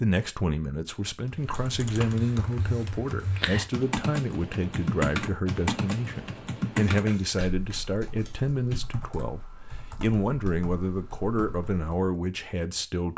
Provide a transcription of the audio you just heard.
The next 20 minutes were spent in cross-examining the hotel porter as to the time it would take to drive to her destination, and having decided to start at 10 minutes to 12, in wondering whether the quarter of an hour which had still